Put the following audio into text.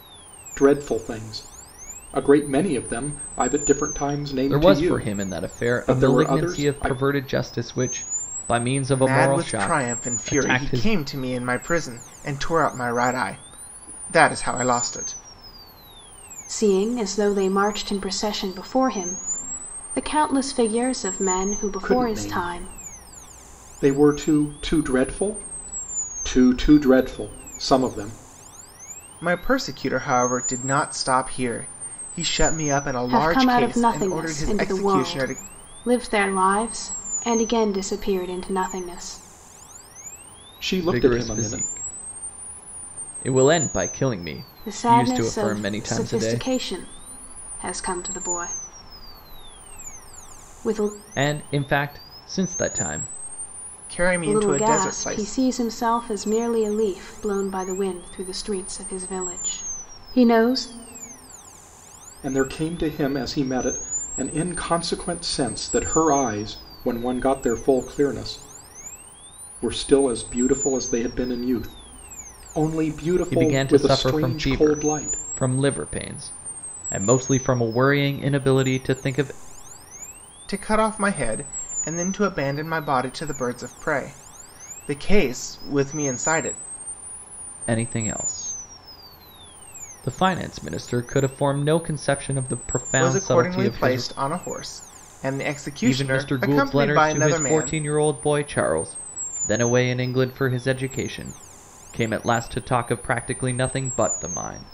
dreadful things. A great many of them I've at different times named to you. There was for him in that affair a malignancy of perverted justice which, by means of a moral shock, triumph and fury, he came to me in my prison and tore out my right eye. That is how I lost it. Seeing, as though they marched in procession before him, the countless figures of men who before his time... They were too dreadful? Too dreadful, some of them. My persecutor, however, did not stop here. He shut me up in a large case and ordered his executioner to... lived their lives, and again disappeared into nothingness. She looked at him a minute. It will end by killing me. The sadness of sophistication has come to the boy. And, in fact, since that time... Carry me into a desert place. He sees himself as merely a leaf blown by the wind through the streets of his village. He knows... And there came to him as he met it an inconsequent sense that her eyes, when one got their full clearness, were still as beautiful as they had been in youth, only beautiful with a strange cold light. From liver pains, and mostly from a worrying inability to think of... To cut off my head, and then to abandon my body to the birds of prey. The case, with me inside it. Anything else? The finance minister could have formed no conception of the profound subtlety of his... Was accordingly placed on a horse, and the executioner, even Mr. Gould's letters to his 14-year-old boy Charles, then away in England for his education, came at last to talk of practically nothing but the mine.